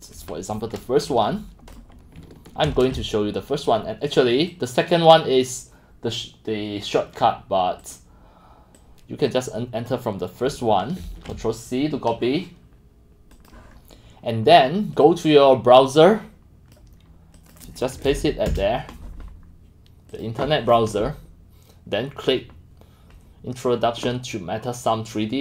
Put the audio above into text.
for example, the first one. I'm going to show you the first one, and actually the second one is the shortcut, but you can just enter from the first one. Control C to copy, and then go to your browser. Just paste it at there, the internet browser, then click Introduction to MetaSum 3D.